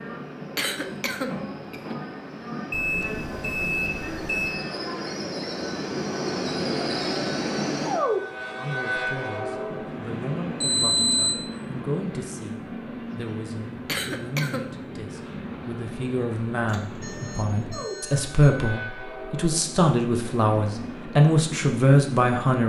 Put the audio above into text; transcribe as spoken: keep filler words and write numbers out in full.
Going to see, there was an illuminated disc with the figure of man upon it. As purple, it was studded with flowers and was traversed by honey